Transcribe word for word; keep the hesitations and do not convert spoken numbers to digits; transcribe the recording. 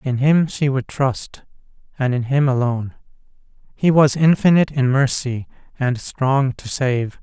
In Him she would trust, and in Him alone. He was infinite in mercy and strong to save,